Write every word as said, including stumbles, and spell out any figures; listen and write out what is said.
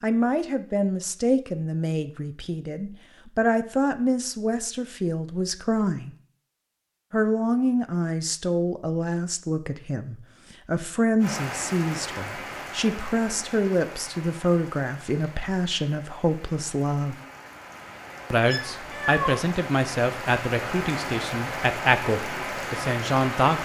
"I might have been mistaken," the maid repeated, "but I thought Miss Westerfield was crying." Her longing eyes stole a last look at him. A frenzy seized her. She pressed her lips to the photograph in a passion of hopeless love. Crowds, I presented myself at the recruiting station at Acco, the Saint Jean d'Arc